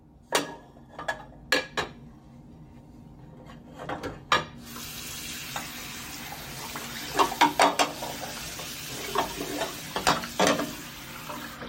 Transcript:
(no speech)